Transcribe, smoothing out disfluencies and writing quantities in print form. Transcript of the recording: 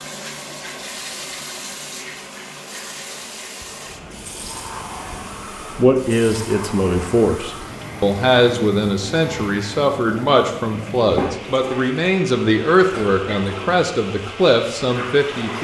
What is its motive force? Has within a century suffered much from floods, but the remains of the earthwork on the crest of the cliff, some 50 feet